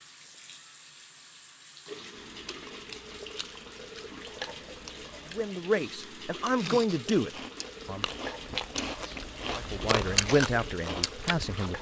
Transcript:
Win the race, and I'm going to do it. Michael Wider and went after Andy, passing him with